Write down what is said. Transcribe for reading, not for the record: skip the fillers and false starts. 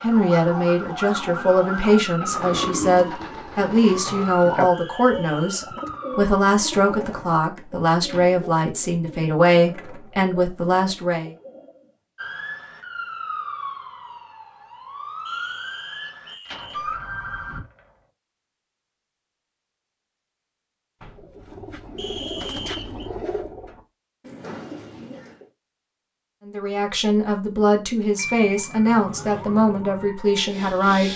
Henrietta made a gesture full of impatience as she said, "At least, you know, all the court knows." With the last stroke of the clock, the last ray of light seemed to fade away, and with the last ray, and the reaction of the blood to his face announced that the moment of repletion had arrived.